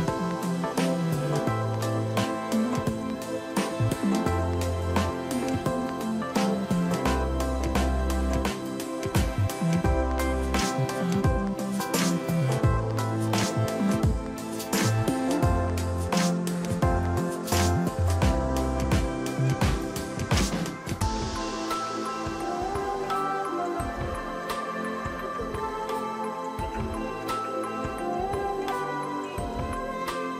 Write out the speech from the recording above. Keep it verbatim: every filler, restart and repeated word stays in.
(no speech)